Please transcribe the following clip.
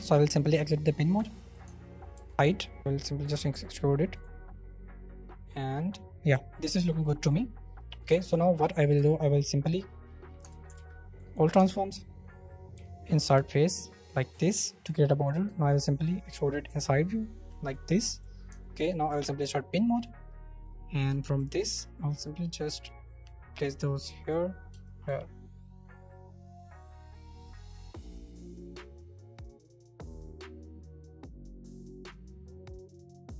So I will simply exit the bin mode. Height, I will simply just extrude it, and yeah, this is looking good to me. Okay, so now what I will do, I will simply all transforms, insert face like this to create a border. Now I will simply extrude it inside view like this. Okay, now I will simply start bin mode, and from this I'll simply just place those here.